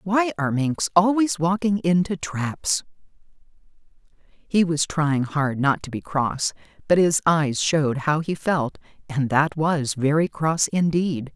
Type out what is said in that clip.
Why are minks always walking into traps? He was trying hard not to be cross, but his eyes showed how he felt, and that was very cross indeed.